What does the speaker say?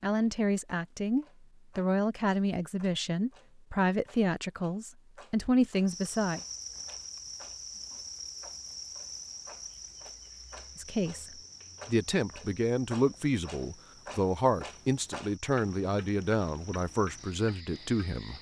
Ellen Terry's acting, the Royal Academy exhibition, private theatricals, and 20 things beside. His case. The attempt began to look feasible, though Hart instantly turned the idea down when I first presented it to him.